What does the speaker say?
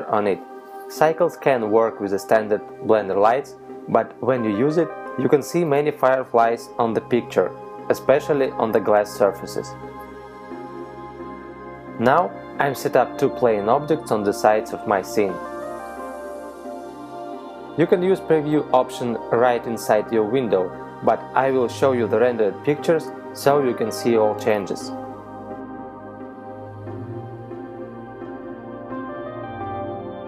on it. Cycles can work with the standard Blender lights, but when you use it, you can see many fireflies on the picture, especially on the glass surfaces. Now I'm set up 2 playing objects on the sides of my scene. You can use preview option right inside your window, but I will show you the rendered pictures so you can see all changes.